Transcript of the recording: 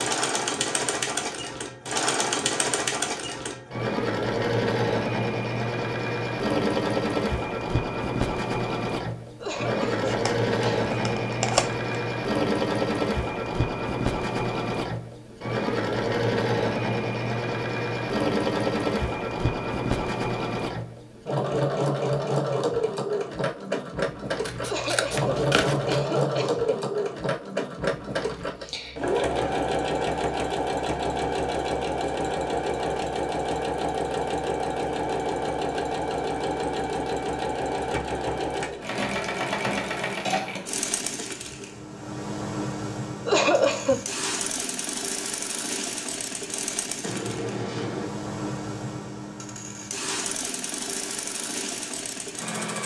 (no speech)